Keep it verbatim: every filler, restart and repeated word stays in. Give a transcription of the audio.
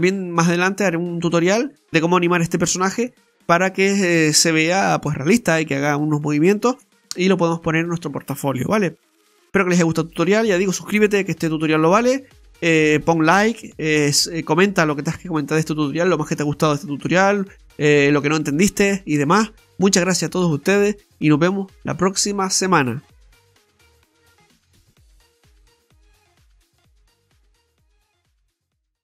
Bien, más adelante haré un tutorial de cómo animar este personaje para que eh, se vea pues realista y que haga unos movimientos y lo podemos poner en nuestro portafolio, ¿vale? Espero que les haya gustado el tutorial. Ya digo, suscríbete, que este tutorial lo vale. Eh, pon like, eh, eh, comenta lo que tengas que comentar de este tutorial, lo más que te ha gustado de este tutorial, eh, lo que no entendiste y demás. Muchas gracias a todos ustedes y nos vemos la próxima semana.